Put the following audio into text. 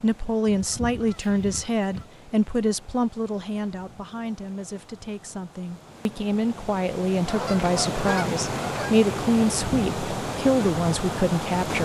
Napoleon slightly turned his head and put his plump little hand out behind him as if to take something. We came in quietly and took them by surprise, made a clean sweep, killed the ones we couldn't capture.